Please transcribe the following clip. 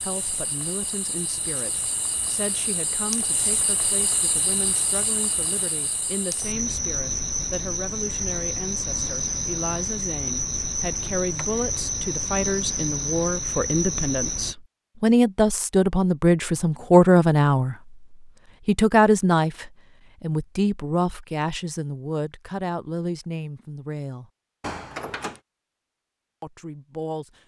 health but militant in spirit, said she had come to take her place with the women struggling for liberty in the same spirit that her revolutionary ancestor, Eliza Zane, had carried bullets to the fighters in the war for independence. When he had thus stood upon the bridge for some quarter of an hour, he took out his knife and with deep, rough gashes in the wood cut out Lily's name from the rail. Autry balls,